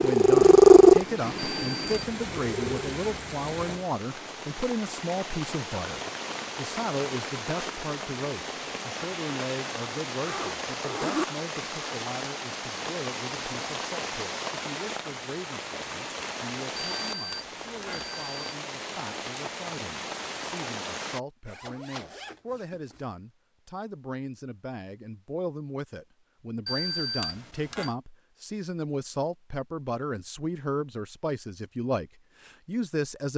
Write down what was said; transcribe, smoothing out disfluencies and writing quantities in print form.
When done, take it up and thicken the gravy with a little flour and water and put in a small piece of butter. The salo is the best part to roast. The shoulder and leg are good roasted, but the best mode to cook the latter is to grill it with a piece of salt pork. If you wish for gravy flavor, when you are taking them out, pour a little flour into the fat they were fried in. Season it with salt, pepper, and mace. Before the head is done, tie the brains in a bag and boil them with it. When the brains are done, take them up, season them with salt, pepper, butter, and sweet herbs or spices if you like. Use this as